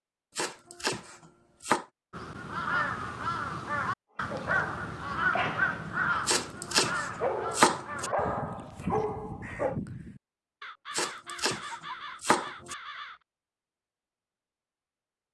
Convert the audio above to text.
(no speech)